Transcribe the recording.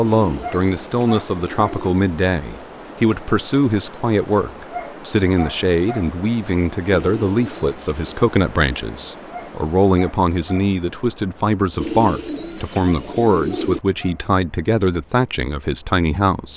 Alone, during the stillness of the tropical midday, he would pursue his quiet work, sitting in the shade and weaving together the leaflets of his coconut branches, or rolling upon his knee the twisted fibers of bark to form the cords with which he tied together the thatching of his tiny house.